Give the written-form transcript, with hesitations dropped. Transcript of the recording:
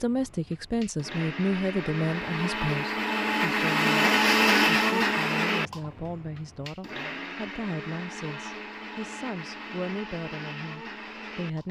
Domestic expenses made no heavy demand on his purse. His was now born by his daughter, had died long since. His sons were no burden on him. They had